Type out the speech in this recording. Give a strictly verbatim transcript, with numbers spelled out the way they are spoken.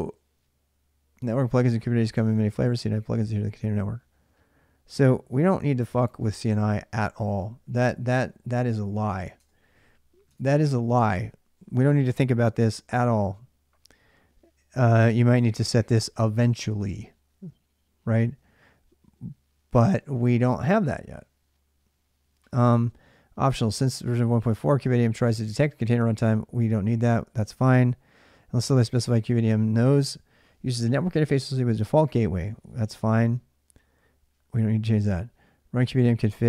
network plugins and Kubernetes come in many flavors. C N I plugins here to the container network. So we don't need to fuck with C N I at all. That that that is a lie. That is a lie. We don't need to think about this at all. Uh, you might need to set this eventually, right? But we don't have that yet. Um, optional, since version one point four, KubeADM tries to detect container runtime. We don't need that. That's fine. Unless they specify KubeADM knows, uses the network interface associated with default gateway. That's fine. We don't need to change that. Run KubeADM config.